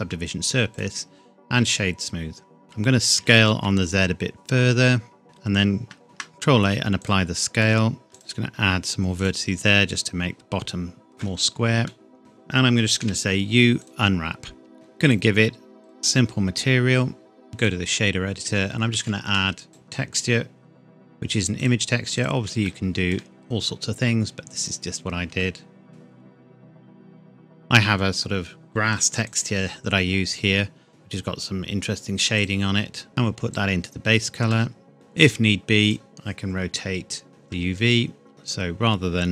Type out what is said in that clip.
subdivision surface and shade smooth. I'm going to scale on the Z a bit further and then Control A and apply the scale. Just going to add some more vertices there just to make the bottom more square. And I'm just going to say U unwrap. I'm going to give it simple material, go to the shader editor, and I'm just going to add texture, which is an image texture. Obviously you can do all sorts of things, but this is just what I did. I have a sort of grass texture that I use here, which has got some interesting shading on it, and we'll put that into the base color. If need be, I can rotate the UV. So rather than